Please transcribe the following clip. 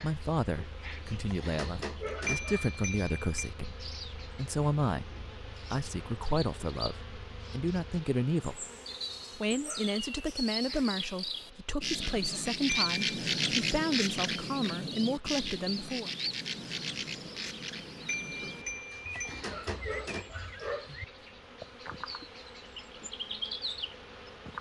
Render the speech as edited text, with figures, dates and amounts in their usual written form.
My father, continued Layla, is different from the other Kosekin, and so am I. I seek requital for love, and do not think it an evil. When, in answer to the command of the marshal, he took his place a second time, he found himself calmer and more collected than before.